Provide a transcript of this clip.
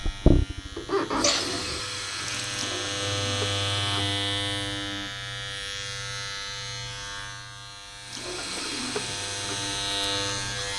(no speech)